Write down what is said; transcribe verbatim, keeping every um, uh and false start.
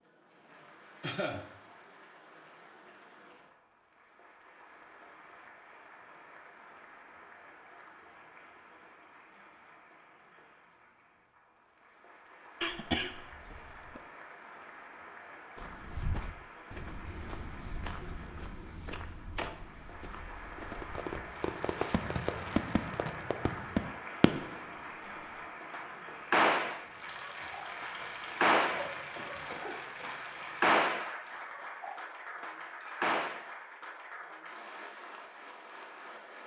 (no speech)